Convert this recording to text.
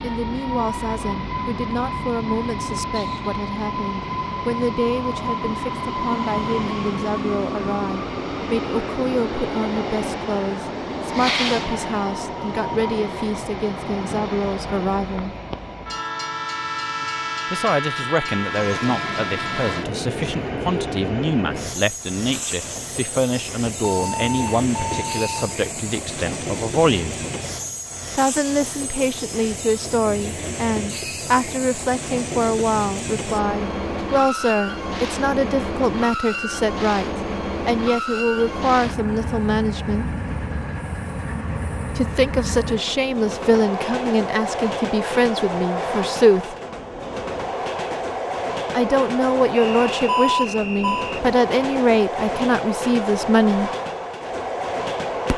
And the new Walsazan, who did not for a moment suspect what had happened, when the day which had been fixed upon by him and Gonzaburo arrived, made O Koyo put on her best clothes, smartened up his house, and got ready a feast against Gonzaburo's arrival. Besides, it is reckoned that there is not, at this present, a sufficient quantity of new matter left in nature to furnish and adorn any one particular subject to the extent of a volume. Sazan listened patiently to his story, and, after reflecting for a while, replied, "Well, sir, it's not a difficult matter to set right, and yet it will require some little management. To think of such a shameless villain coming and asking to be friends with me, forsooth. I don't know what your lordship wishes of me, but at any rate I cannot receive this money."